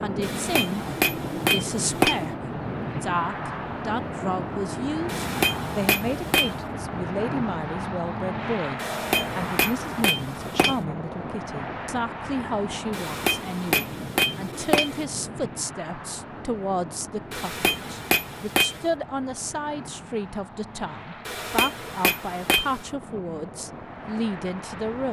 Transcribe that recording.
and its in is a spare. That rug was used. They had made acquaintance with Lady Miley's well-bred boy, and with Mrs. Norman's charming little kitty. Exactly how she was, anyway, and turned his footsteps towards the cottage, which stood on a side street of the town, backed out by a patch of woods leading to the road.